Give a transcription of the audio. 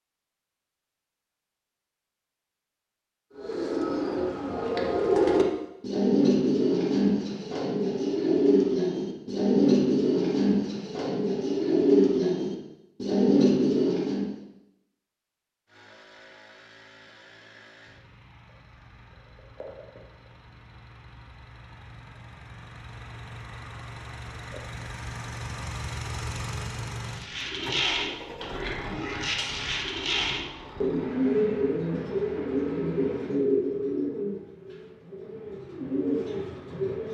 (no speech)